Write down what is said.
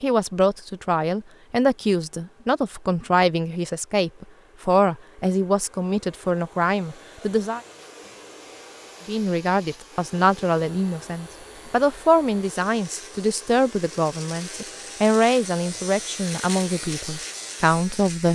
he was brought to trial and accused not of contriving his escape, for, as he was committed for no crime, the desire being regarded as natural and innocent, but of forming designs to disturb the government and raise an insurrection among the people. Count of the